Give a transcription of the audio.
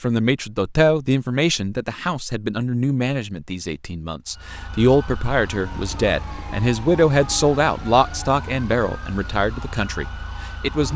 from the maître d'hôtel the information that the house had been under new management these 18 months. The old proprietor was dead, and his widow had sold out lock, stock, and barrel and retired to the country. It was